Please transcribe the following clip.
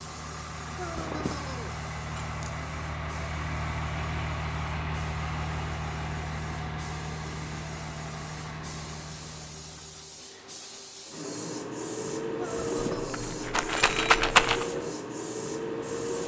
(no speech)